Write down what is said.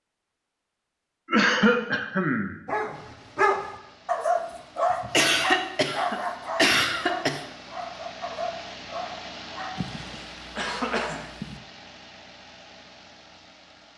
(no speech)